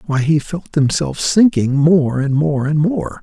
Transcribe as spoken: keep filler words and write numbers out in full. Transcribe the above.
why he felt himself sinking more and more and more.